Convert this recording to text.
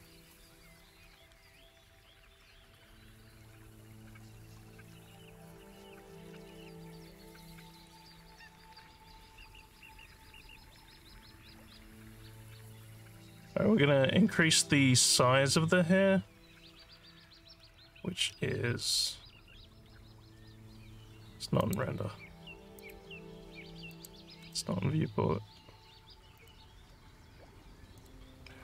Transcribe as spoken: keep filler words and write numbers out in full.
Right, we're gonna increase the size of the hair, which is, it's not in render, it's not in viewport.